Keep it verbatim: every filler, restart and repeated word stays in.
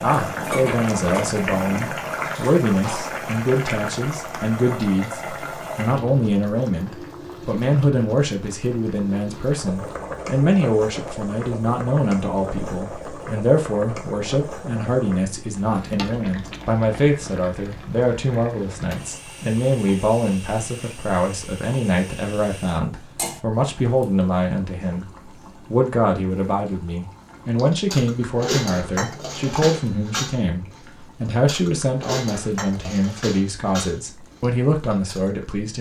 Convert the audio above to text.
Ah, Organza, said Balin. Worthiness, and good touches, and good deeds, are not only in arrayment, but manhood and worship is hid within man's person, and many a worshipful knight is not known unto all people, and therefore worship and hardiness is not in arrayment. By my faith, said Arthur, they are two marvellous knights, and namely Balin passeth the prowess of any knight that ever I found, for much beholden am I unto him. Would God he would abide with me. And when she came before King Arthur, she told from whom she came, and how she was sent on message unto him for these causes. When he looked on the sword, it pleased him